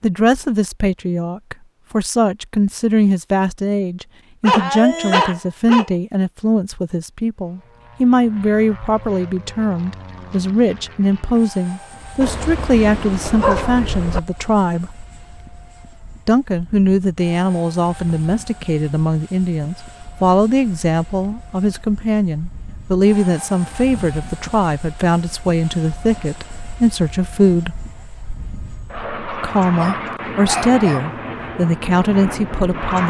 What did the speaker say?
The dress of this patriarch, for such, considering his vast age, in conjunction with his affinity and influence with his people, he might very properly be termed, was rich and imposing, though strictly after the simple fashions of the tribe. Duncan, who knew that the animal was often domesticated among the Indians, followed the example of his companion, believing that some favorite of the tribe had found its way into the thicket in search of food. Calmer, or steadier, than the countenance he put upon